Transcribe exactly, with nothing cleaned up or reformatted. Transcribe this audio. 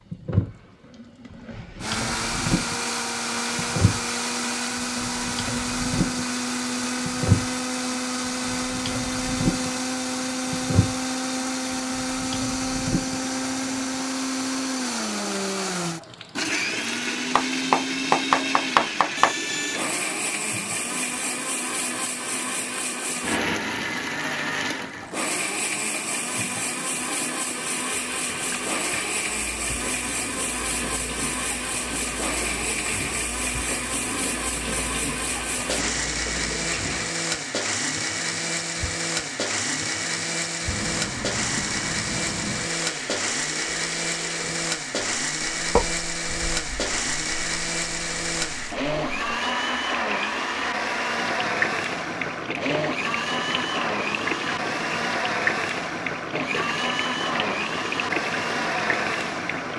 (no speech)